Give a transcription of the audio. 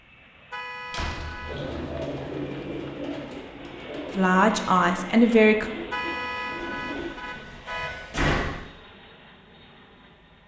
Large eyes and a very